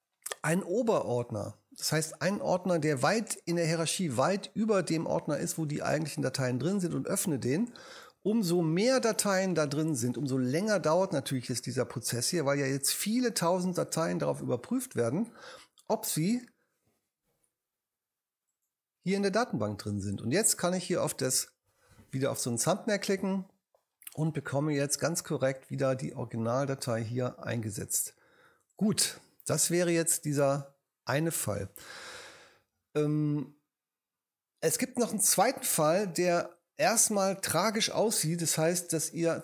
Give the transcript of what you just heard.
ein Oberordner. Das heißt, ein Ordner, der weit in der Hierarchie weit über dem Ordner ist, wo die eigentlichen Dateien drin sind, und öffne den. Umso mehr Dateien da drin sind, umso länger dauert natürlich jetzt dieser Prozess hier, weil ja jetzt viele tausend Dateien darauf überprüft werden, ob sie hier in der Datenbank drin sind. Und jetzt kann ich hier wieder auf so ein Thumbnail klicken und bekomme jetzt ganz korrekt wieder die Originaldatei hier eingesetzt. Gut, das wäre jetzt dieser eine Fall. Es gibt noch einen zweiten Fall, der erstmal tragisch aussieht. Das heißt, dass ihr